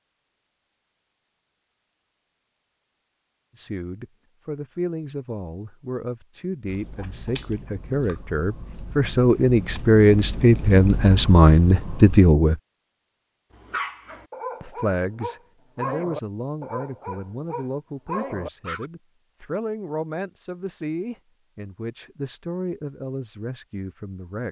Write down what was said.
Sued, for the feelings of all were of too deep and sacred a character for so inexperienced a pen as mine to deal with. Flags, and there was a long article in one of the local papers headed, "Thrilling Romance of the Sea," in which the story of Ella's rescue from the wreck